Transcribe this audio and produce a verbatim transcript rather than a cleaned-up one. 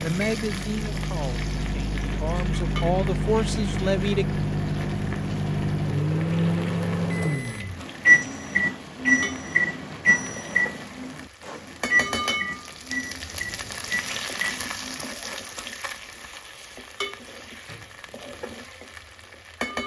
The magazine of power contains the arms of all the forces levied against.